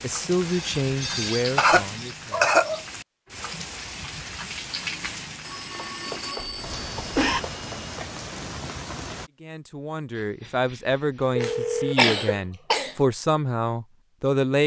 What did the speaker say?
A silver chain to wear on your head. I began to wonder if I was ever going to see you again, for somehow, though the lake